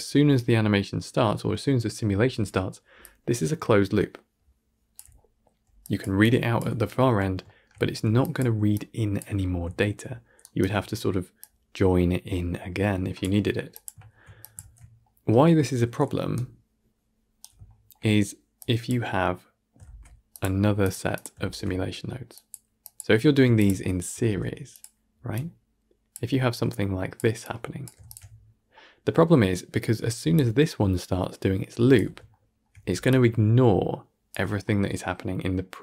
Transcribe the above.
As soon as the animation starts, or as soon as the simulation starts, this is a closed loop. You can read it out at the far end, but it's not going to read in any more data. You would have to sort of join it in again if you needed it. Why this is a problem is if you have another set of simulation nodes. So if you're doing these in series, right? If you have something like this happening, the problem is because as soon as this one starts doing its loop, it's going to ignore everything that is happening in the